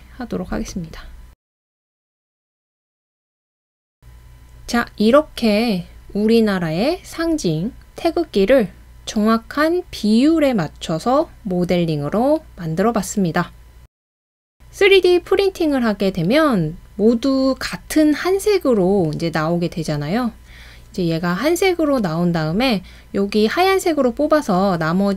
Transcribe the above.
하도록 하겠습니다. 자, 이렇게 우리나라의 상징 태극기를 정확한 비율에 맞춰서 모델링으로 만들어 봤습니다. 3D 프린팅을 하게 되면 모두 같은 한 색으로 이제 나오게 되잖아요. 이제 얘가 한 색으로 나온 다음에 여기 하얀색으로 뽑아서 나머지